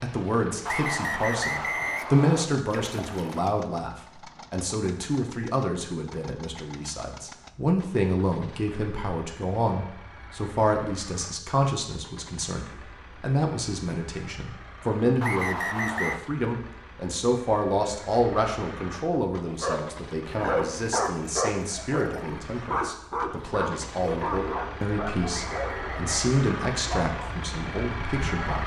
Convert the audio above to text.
At the words Tipsy Parson, the minister burst into a loud laugh, and so did 2 or 3 others who had been at Mr. Reeside's. One thing alone gave him power to go on, so far at least as his consciousness was concerned, and that was his meditation. For men who have abused their freedom, and so far lost all rational control over themselves that they cannot resist the insane spirit of intemperance, the pledge is all important. Very peace, and seemed an extract from some old picture book.